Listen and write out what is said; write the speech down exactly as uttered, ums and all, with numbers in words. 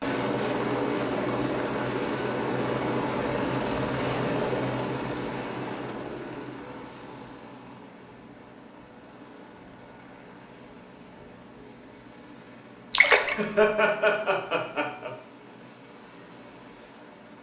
(no speech)